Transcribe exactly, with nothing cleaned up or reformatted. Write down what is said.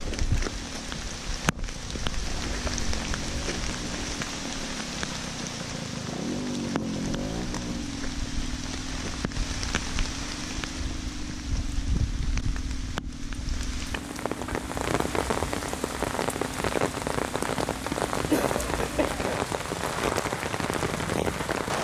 (no speech)